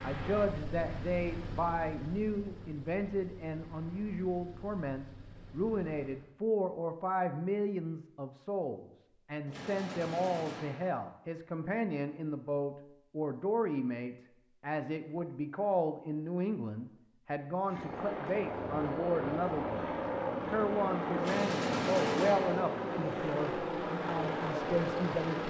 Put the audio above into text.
I judge that they by new, invented, and unusual torments ruinated 4 or 5 millions of souls, and sent them all to hell. His companion in the boat, or dory mate, as it would be called in New England, had gone to cut bait on board another boat. Kirwan could manage the boat well enough to